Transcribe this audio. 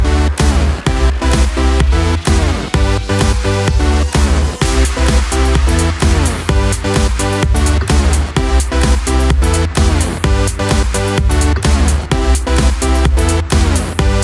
(no speech)